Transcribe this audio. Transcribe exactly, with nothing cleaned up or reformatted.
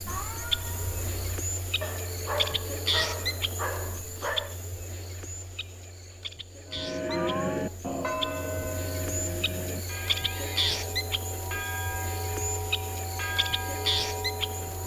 (no speech)